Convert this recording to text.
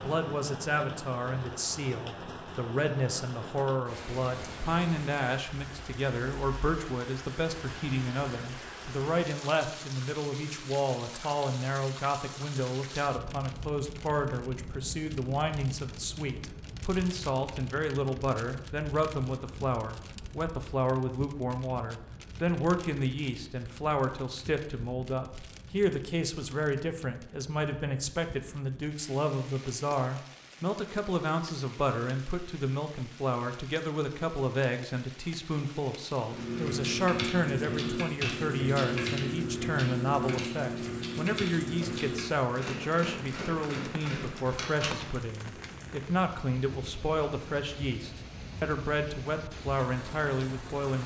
Blood was its avatar and its seal, the redness and the horror of blood. Pine and ash mixed together, or birchwood, is the best for heating an oven. To the right and left, in the middle of each wall, a tall and narrow Gothic window looked out upon a closed corridor which pursued the windings of the suite. Put in salt and very little butter, then rub them with the flour. Wet the flour with lukewarm water. Then work in the yeast and flour till stiff to mold up. Here the case was very different, as might have been expected from the Duke's love of the bizarre. Melt a couple of ounces of butter and put to the milk and flour, together with a couple of eggs and a teaspoonful of salt. There was a sharp turn at every 20 or 30 yards, and at each turn a novel effect. Whenever your yeast gets sour, the jar should be thoroughly cleaned before fresh is put in. If not cleaned, it will spoil the fresh yeast. Better bread to wet the flour entirely with boiling